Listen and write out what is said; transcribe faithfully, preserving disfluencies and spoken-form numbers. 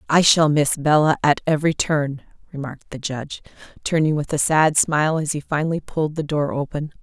"I shall miss Bella at every turn," remarked the judge, turning with a sad smile as he finally pulled the door open.